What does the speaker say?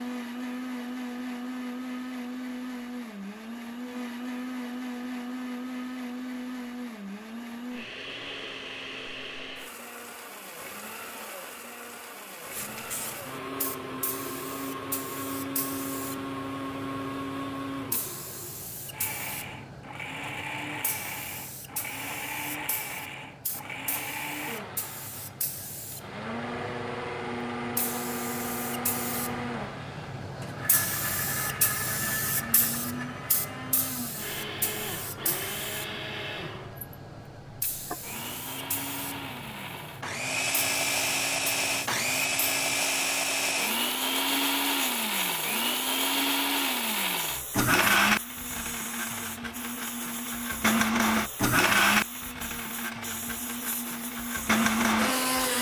(no speech)